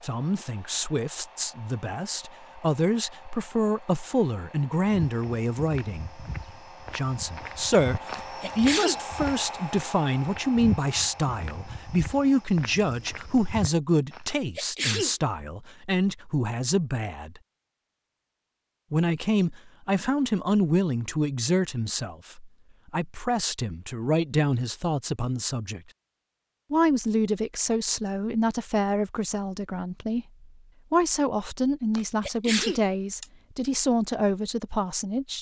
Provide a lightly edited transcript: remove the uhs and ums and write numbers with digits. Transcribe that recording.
Some think Swift's the best, others prefer a fuller and grander way of writing. Johnson: Sir, you must first define what you mean by style before you can judge who has a good taste in style and who has a bad. When I came, I found him unwilling to exert himself. I pressed him to write down his thoughts upon the subject. Why was Ludovic so slow in that affair of Griselda Grantley? Why so often, in these latter winter days, did he saunter over to the parsonage?